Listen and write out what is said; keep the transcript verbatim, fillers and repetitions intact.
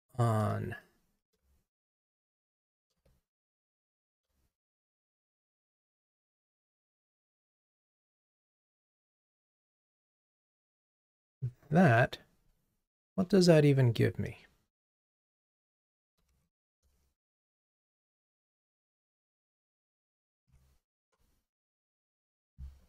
on that, what does that even give me?